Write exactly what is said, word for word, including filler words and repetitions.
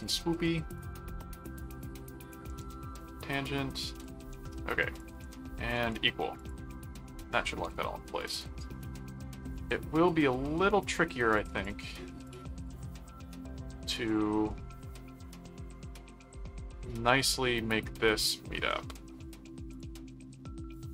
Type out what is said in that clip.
And swoopy. Tangent. Okay. And equal. That should lock that all in place. It will be a little trickier, I think, to nicely make this meet up.